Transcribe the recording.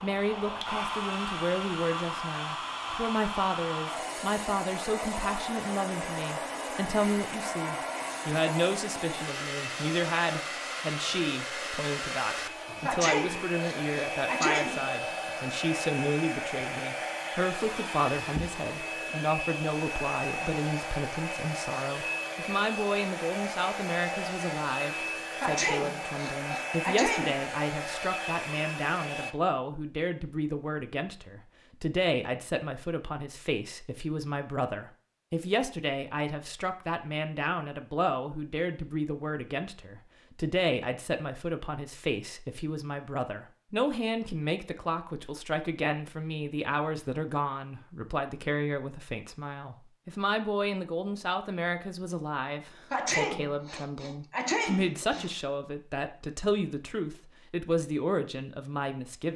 Mary looked across the room to where we were just now, to where my father is, my father so compassionate and loving to me, and tell me what you see. You had no suspicion of me, neither had she, pointing to that, until I whispered in her ear at that fireside, and she so nearly betrayed me. Her afflicted father hung his head, and offered no reply, but in his penitence and sorrow. If my boy in the golden South Americas was alive, said Caleb, trembling, if yesterday I'd have struck that man down at a blow who dared to breathe a word against her, today I'd set my foot upon his face if he was my brother. If yesterday I'd have struck that man down at a blow who dared to breathe a word against her, today I'd set my foot upon his face if he was my brother. No hand can make the clock which will strike again for me the hours that are gone, replied the carrier with a faint smile. If my boy in the golden South Americas was alive, said Caleb, trembling, he made such a show of it that, to tell you the truth, it was the origin of my misgivings.